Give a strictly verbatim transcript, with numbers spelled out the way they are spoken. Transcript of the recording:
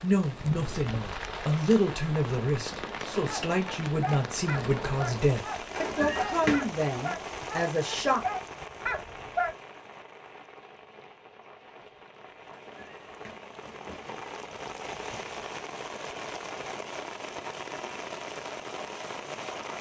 No, nothing. A little turn of the wrist, so slight you would not see, would cause death. It will come, then, as a shock.